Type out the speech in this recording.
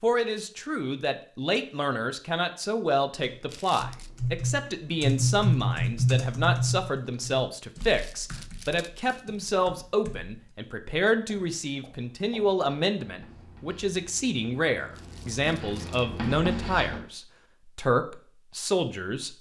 For it is true that late learners cannot so well take the ply, except it be in some minds that have not suffered themselves to fix, but have kept themselves open and prepared to receive continual amendment, which is exceeding rare. Examples of known attires: Turk, soldiers,